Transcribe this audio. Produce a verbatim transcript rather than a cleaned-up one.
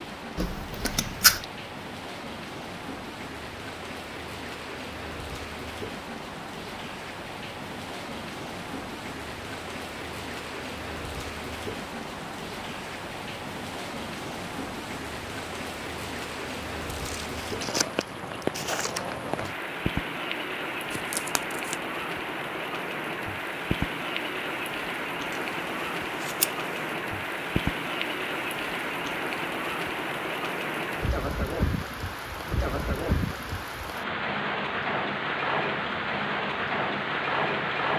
(no speech)